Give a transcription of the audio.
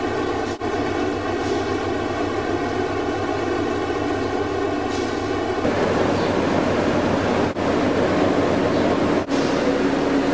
(no speech)